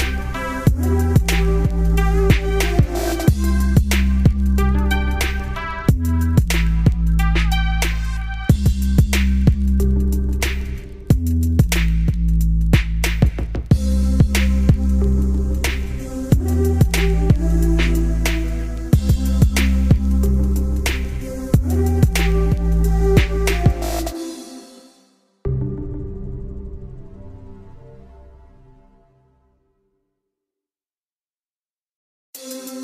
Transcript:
(no speech)